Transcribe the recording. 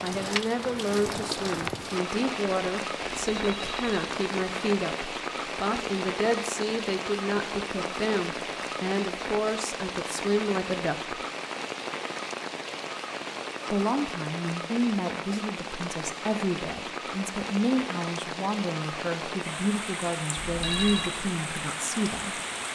I have never learned to swim. In deep water, simply cannot keep my feet up. But in the Dead Sea, they could not be kept down. And, of course, I could swim like a duck. For a long time, the Green Knight visited the princess every day, and spent many hours wandering with her through the beautiful gardens where they knew the queen could not see them.